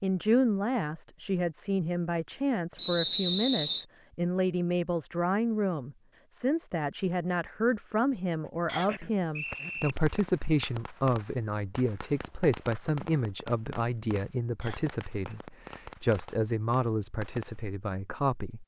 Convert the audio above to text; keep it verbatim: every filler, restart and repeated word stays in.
In June last she had seen him by chance for a few minutes in Lady Mabel's drawing room. Since that she had not heard from him or of him. The participation of an idea takes place by some image of the idea in the participator, just as a model is participated by a copy.